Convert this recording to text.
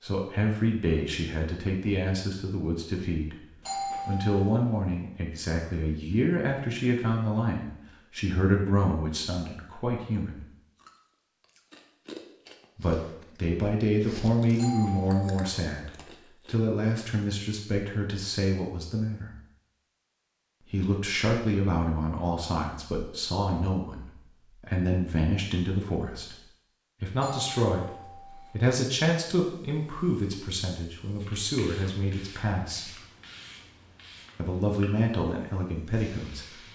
So every day she had to take the asses to the woods to feed, until one morning, exactly a year after she had found the lion, she heard a groan which sounded quite human. But day by day the poor maiden grew more and more sad, till at last her mistress begged her to say what was the matter. He looked sharply about him on all sides, but saw no one, and then vanished into the forest. If not destroyed, it has a chance to improve its percentage when the pursuer has made its pass. Have a lovely mantle and elegant petticoats,